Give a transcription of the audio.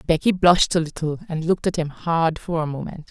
Becky blushed a little and looked at him hard for a moment.